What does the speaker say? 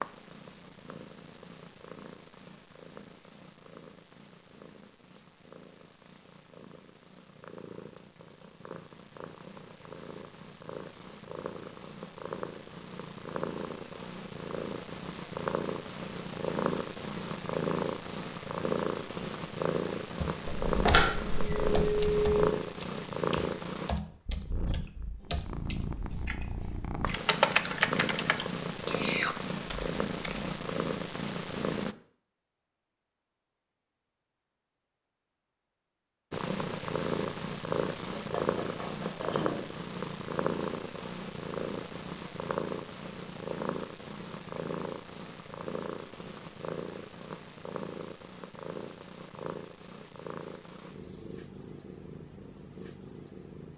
(no speech)